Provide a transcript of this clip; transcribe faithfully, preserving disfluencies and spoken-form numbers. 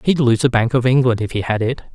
He'd lose the Bank of England if he had it.